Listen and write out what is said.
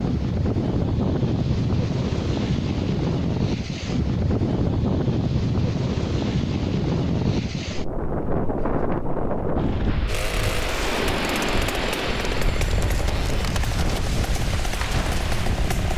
(no speech)